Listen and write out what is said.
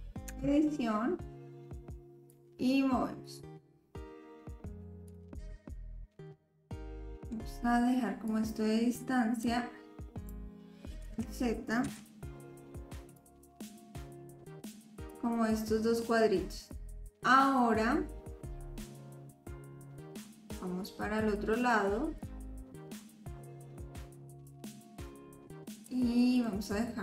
edición y movemos. Vamos a dejar como esto de distancia Z, como estos dos cuadritos. Ahora vamos para el otro lado y vamos a dejar